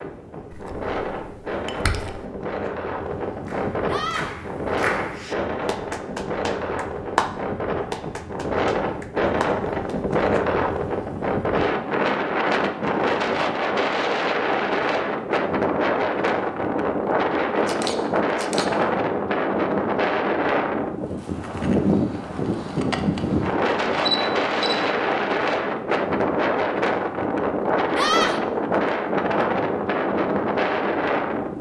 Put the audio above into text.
(no speech)